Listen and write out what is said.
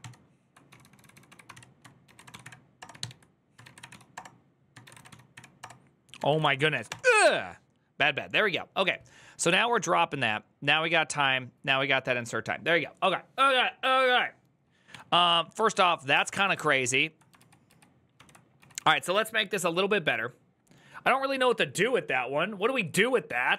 Oh my goodness. Ugh. Bad. There we go. Okay. So now we're dropping that. Now we got time. Now we got that insert time. There you go. Okay. First off, that's kind of crazy. All right, so let's make this a little bit better. I don't really know what to do with that one. What do we do with that?